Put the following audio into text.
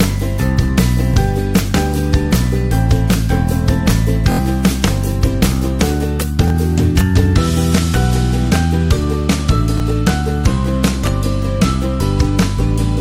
(no speech)